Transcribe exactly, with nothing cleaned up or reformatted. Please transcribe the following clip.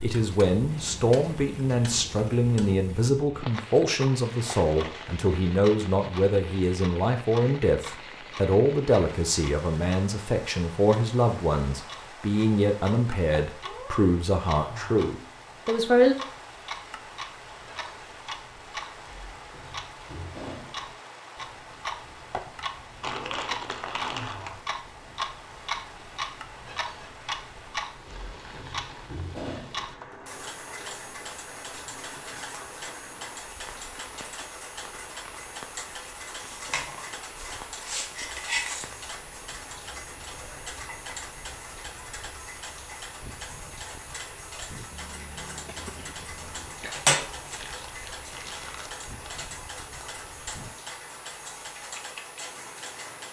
It is when, storm-beaten and struggling in the invisible convulsions of the soul until he knows not whether he is in life or in death, that all the delicacy of a man's affection for his loved ones, being yet unimpaired, proves a heart true. Boswell.